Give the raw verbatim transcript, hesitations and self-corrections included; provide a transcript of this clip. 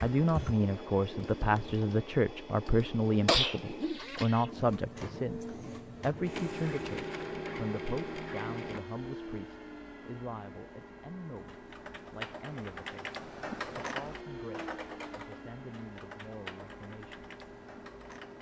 I do not mean, of course, that the pastors of the church are personally impeccable, or not subject to sin. Every preacher in the church, from the pope down to the humblest priest, is liable at any moment, like any of the faithful, to fall from grace and to stand in need of moral reformation.